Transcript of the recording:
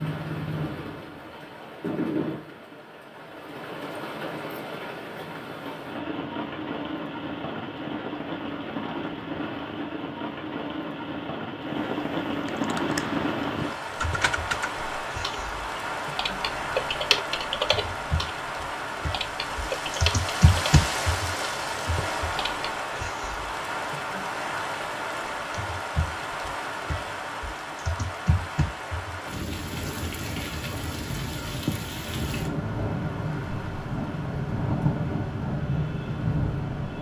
(no speech)